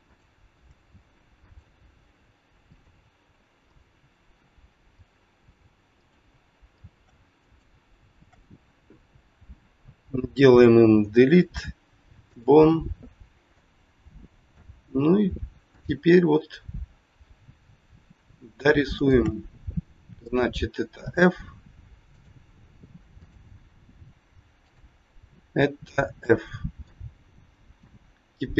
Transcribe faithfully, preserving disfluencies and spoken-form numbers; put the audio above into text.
Делаем им delete, bon. Ну и теперь вот дорисуем. Значит, это F. Это F. Теперь